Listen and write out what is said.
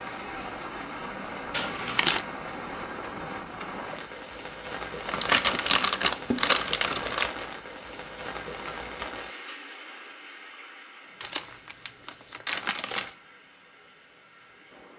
(no speech)